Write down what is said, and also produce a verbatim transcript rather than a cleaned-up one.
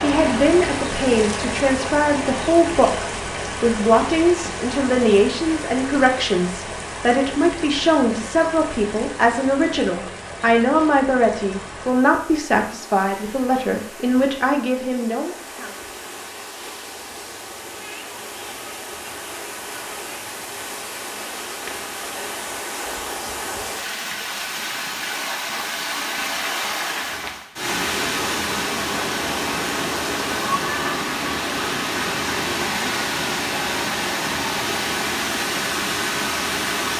He had been at the pains to transcribe the whole book, with blottings, interlineations, and corrections, that it might be shown to several people as an original. I know my Baretti will not be satisfied with a letter in which I give him no account.